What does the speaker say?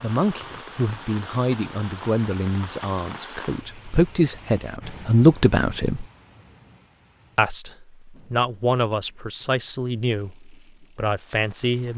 The monkey, who had been hiding under Gwendoline's aunt's coat, poked his head out and looked about him. Not one of us precisely knew, but I fancy it